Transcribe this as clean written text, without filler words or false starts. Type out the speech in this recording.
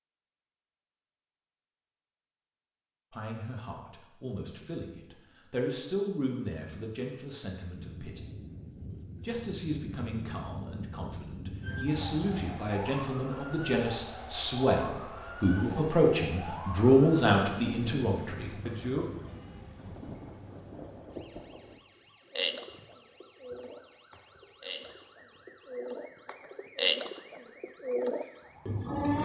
Eyeing her heart, almost filling it, there is still room there for the gentler sentiment of pity. Just as he is becoming calm and confident, he is saluted by a gentleman of the genus swell, who, approaching, drawls out the interrogatory. It's you?